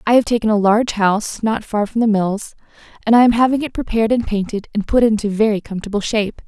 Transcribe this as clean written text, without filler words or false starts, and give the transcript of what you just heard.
I have taken a large house not far from the mills, and I am having it prepared and painted and put into very comfortable shape.